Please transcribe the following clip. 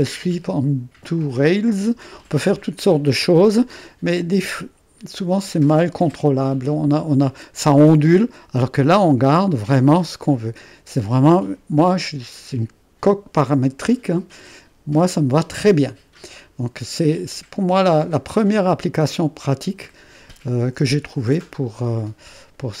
Sleep on 2 rails, on peut faire toutes sortes de choses, mais souvent c'est mal contrôlable, ça ondule, alors que là on garde vraiment ce qu'on veut. C'est vraiment, moi c'est une coque paramétrique, hein. Moi ça me va très bien. Donc c'est pour moi la première application pratique que j'ai trouvée pour